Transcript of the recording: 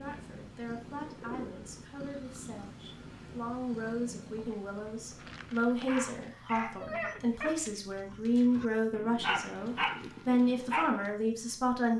Stratford, there are flat islands covered with sedge, long rows of weeping willows, low hazel, hawthorn, and places where green grow the rushes o'. Then if the farmer leaves a spot untilled,